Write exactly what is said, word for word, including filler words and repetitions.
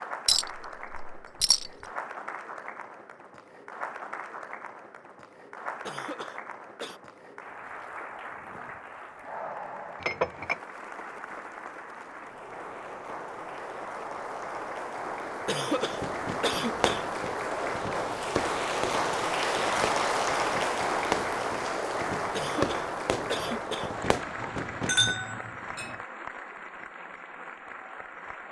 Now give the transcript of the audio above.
(no speech)